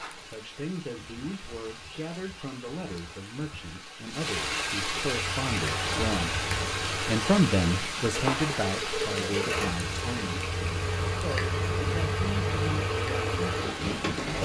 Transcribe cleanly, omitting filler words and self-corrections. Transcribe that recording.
Such things as these were gathered from the letters of merchants and others whose correspondence Rome, and from them was handed about by word of mouth only.